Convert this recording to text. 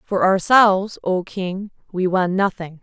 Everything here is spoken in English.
For ourselves, O king, we want nothing.